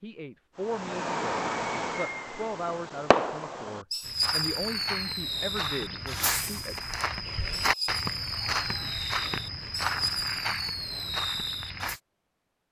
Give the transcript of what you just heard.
He ate 4 meals a day, slept 12 hours out of the 24, and the only thing he ever did was shoot at